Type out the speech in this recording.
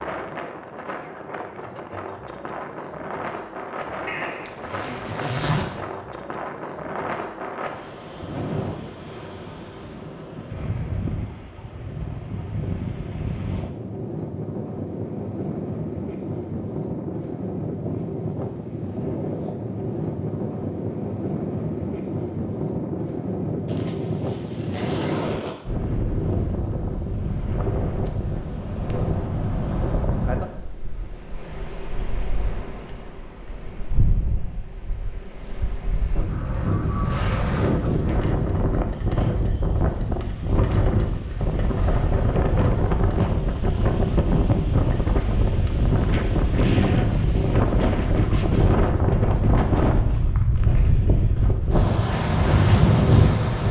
(no speech)